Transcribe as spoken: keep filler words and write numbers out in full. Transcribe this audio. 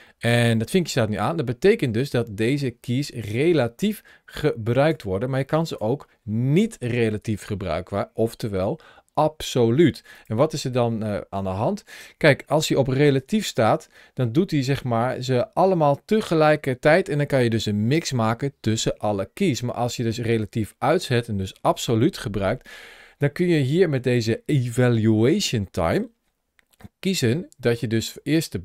En dat vinkje staat nu aan. Dat betekent dus dat deze keys relatief gebruikt worden, maar je kan ze ook niet relatief gebruiken, oftewel absoluut. En wat is er dan uh, aan de hand? Kijk, als hij op relatief staat, dan doet hij zeg maar ze allemaal tegelijkertijd en dan kan je dus een mix maken tussen alle keys. Maar als je dus relatief uitzet en dus absoluut gebruikt, dan kun je hier met deze evaluation time kiezen dat je dus eerst de